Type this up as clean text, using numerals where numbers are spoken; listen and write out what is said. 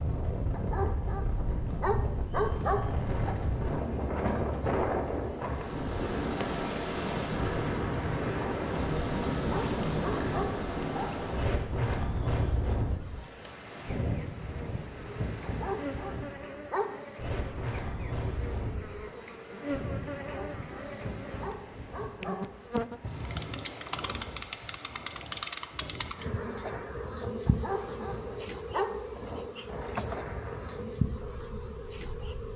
(no speech)